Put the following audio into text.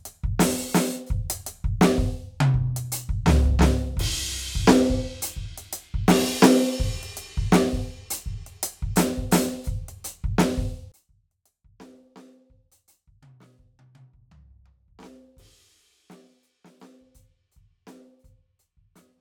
(no speech)